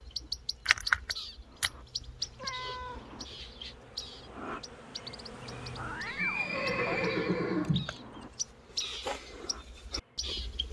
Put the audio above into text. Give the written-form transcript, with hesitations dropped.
(no speech)